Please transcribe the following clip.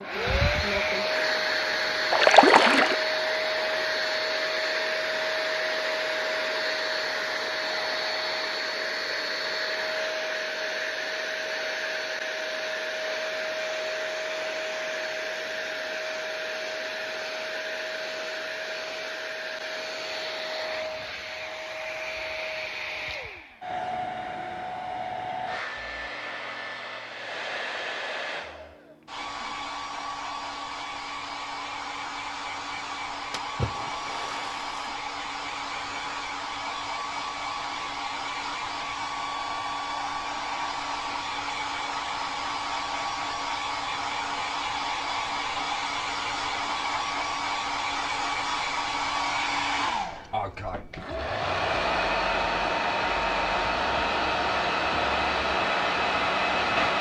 Okay.